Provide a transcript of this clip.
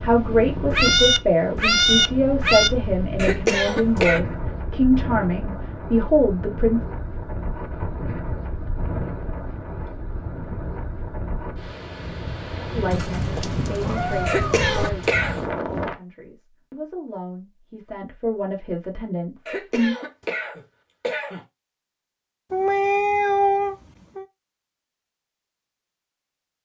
How great was his despair when Soussio said to him in a commanding voice, "King Charming, behold the Princess likeness may be traced in various foreign countries." When he was alone, he sent for one of his attendants.